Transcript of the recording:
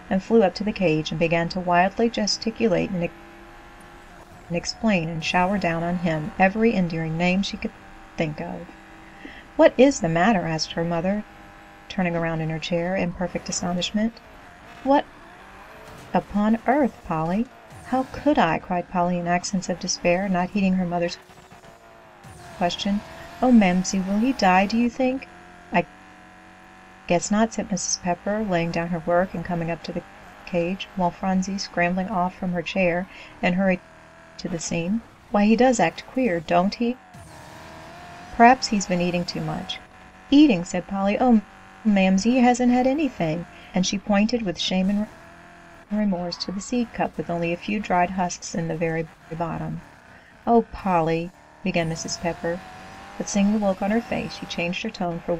and flew up to the cage and began to wildly gesticulate and explain and shower down on him every endearing name she could think of. "What is the matter?" asked her mother, turning around in her chair in perfect astonishment. "What upon earth, Polly? How could I?" cried Polly in accents of despair, not heeding her mother's question. "Oh, Mamsie, will he die, do you think?" "I guess not," said Mrs. Pepper, laying down her work and coming up to the cage, while Phronsie, scrambling off from her chair, and hurried to the scene. "Why, he does act queer, don't he? Perhaps he's been eating too much." "Eating!" said Polly. "Oh, Mamsie, he hasn't had anything," and she pointed with shame and remorse to the seed cup with only a few dried husks in the very bottom. "Oh, Polly," began Mrs. Pepper, but seeing the look on her face, she changed her tone for